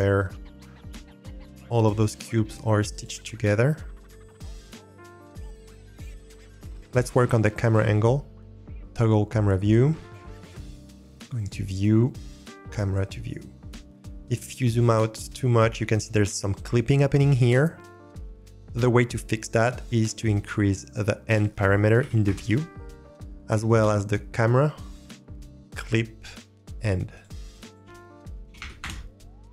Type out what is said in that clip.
where all of those cubes are stitched together. Let's work on the camera angle. Toggle camera view. Going to view, camera to view. If you zoom out too much, you can see there's some clipping happening here. The way to fix that is to increase the end parameter in the view, as well as the camera clip end.